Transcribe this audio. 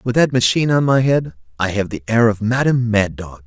With that machine on my head, I have the air of Madame Mad Dog.